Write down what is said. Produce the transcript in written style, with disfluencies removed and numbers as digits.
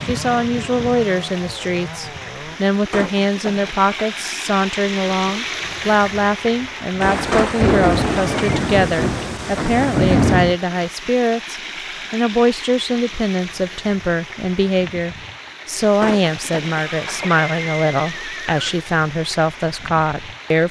She saw unusual loiterers in the streets, men with their hands in their pockets sauntering along, loud laughing, and loud-spoken girls clustered together, apparently excited to high spirits, and a boisterous independence of temper and behavior. "So I am," said Margaret, smiling a little, as she found herself thus caught. "Here